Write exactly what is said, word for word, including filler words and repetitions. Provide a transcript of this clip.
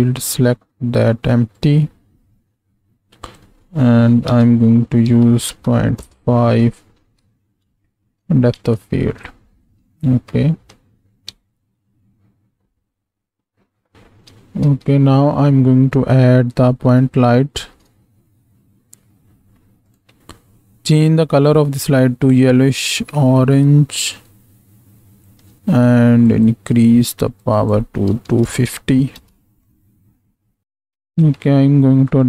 field, select that empty, and I'm going to use zero point five depth of field. Okay. Okay, now I'm going to add the point light. Change the color of this light to yellowish orange and increase the power to two fifty. Okay, I'm going to